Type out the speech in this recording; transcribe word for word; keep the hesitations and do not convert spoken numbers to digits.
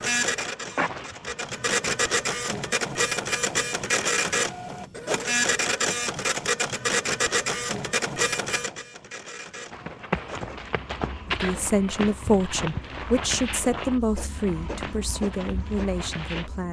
The ascension of fortune, which should set them both free to pursue their inclinations and plans.